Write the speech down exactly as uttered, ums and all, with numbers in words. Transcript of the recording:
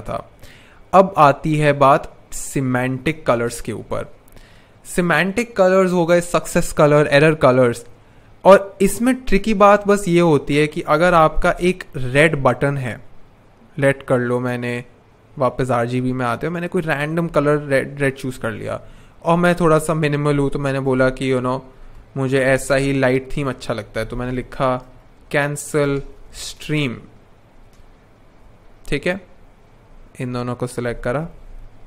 था। अब आती है बात सिमेंटिक कलर्स के ऊपर। सिमेंटिक कलर्स हो गए सक्सेस कलर, एरर कलर्स, और इसमें ट्रिकी बात बस ये होती है कि अगर आपका एक रेड बटन है, लेट कर लो मैंने वापस आरजीबी में आते हो, मैंने कोई random colour red red choose कर लिया और मैं थोड़ा सा मिनिमल हूँ तो मैंने बोला कि यू नो मुझे ऐसा ही लाइट थीम अच्छा लगता है, तो मैंने लिखा कैंसल स्ट्रीम। ठीक है, इन दोनों को सिलेक्ट करा,